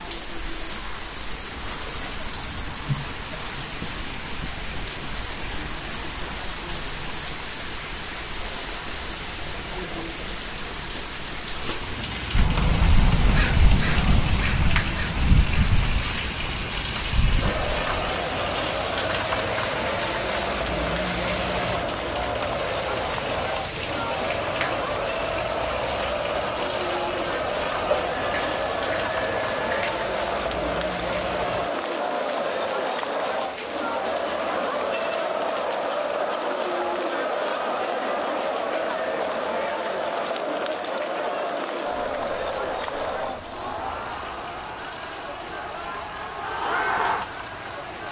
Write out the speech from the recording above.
(no speech)